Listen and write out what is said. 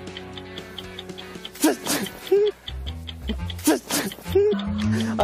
(no speech)